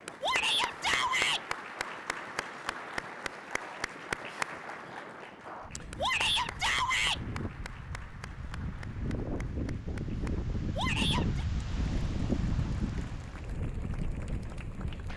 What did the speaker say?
What are you doing? What are you doing? What are you doing?